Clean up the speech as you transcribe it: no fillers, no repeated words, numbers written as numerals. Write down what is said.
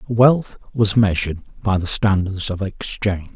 Wealth was measured by the standards of exchange.